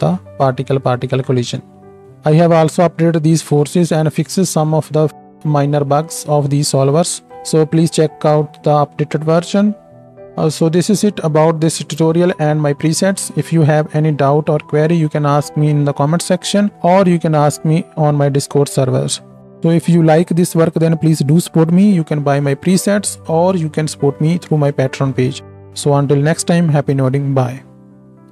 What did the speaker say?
the particle collision. I have also updated these forces and fixed some of the minor bugs of these solvers. So please check out the updated version. So this is it about this tutorial and my presets. If you have any doubt or query, you can ask me in the comment section or you can ask me on my Discord servers. So if you like this work, then please do support me. You can buy my presets or you can support me through my Patreon page. So until next time, happy noding. Bye.